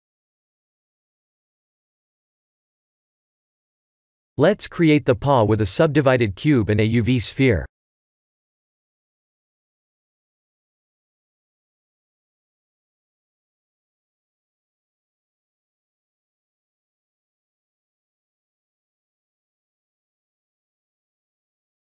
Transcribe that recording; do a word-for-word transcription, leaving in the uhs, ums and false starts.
Let's create the paw with a subdivided cube and a U V sphere.